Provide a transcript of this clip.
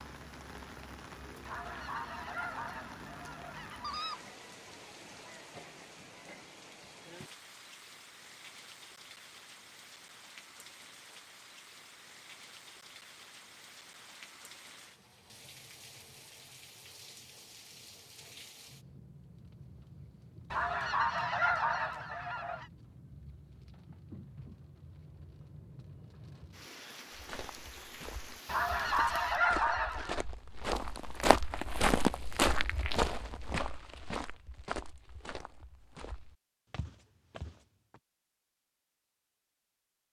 (no speech)